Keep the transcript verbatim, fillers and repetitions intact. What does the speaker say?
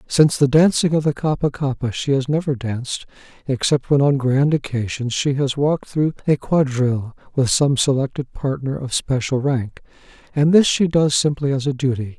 Since the dancing of the Kappa Kappa, she has never danced, except when on grand occasions she has walked through a quadrille with some selected partner of special rank, and this she does simply as a duty,